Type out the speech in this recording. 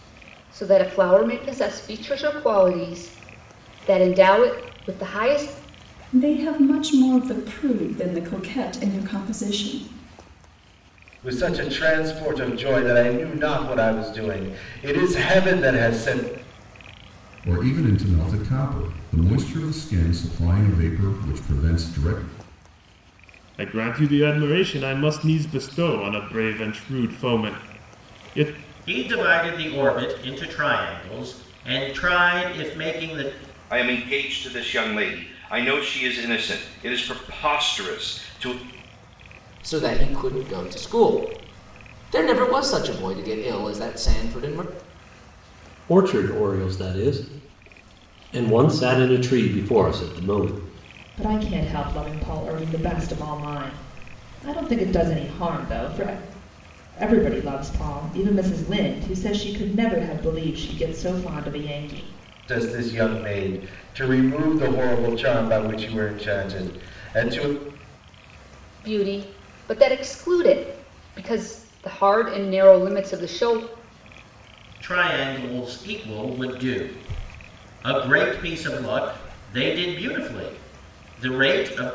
so that a flower may possess features or qualities that endow it with the highest. They have much more of the prude than the coquette in their composition. With such a transport of joy that I knew not what I was doing. It is heaven that has sent. Or even into melted copper, the moisture of the skin supplying a vapor which prevents direct. I grant you the admiration I must needs bestow on a brave and shrewd foeman. Yet he divided the orbit into triangles, and tried if making the... I am engaged to this young lady. I know she is innocent. It is preposterous to... So that he couldn't go to school. There never was such a boy to get ill as that Sanford and Orchard Orioles, that is. And one sat in a tree before us at the moment. But I can't help loving Paul Irving the best of all mine. I don't think it does any harm, though, for everybody loves Paul, even Mrs. Lynde, who says she could never have believed she'd get so fond of a Yankee. Does this young maid, to remove the horrible charm by which you were enchanted, and to... Beauty, but that exclude it, because the hard and narrow limits of the show... Triangles equal would do. A great piece of luck, they did beautifully. The rate of